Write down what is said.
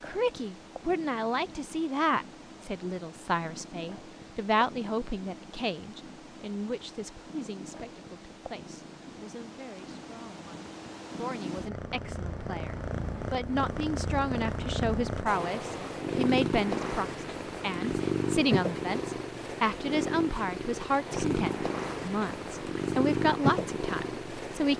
"Cricky, wouldn't I like to see that?" said little Cyrus Faith, devoutly hoping that the cage, in which this pleasing spectacle took place, was a very strong one. Thorny was an excellent player, but not being strong enough to show his prowess, he made Ben his proxy, and, sitting on the fence, acted as umpire to his heart's content for months, and we've got lots of time, so we